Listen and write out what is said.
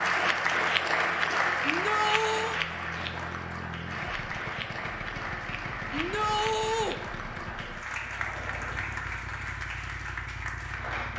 No!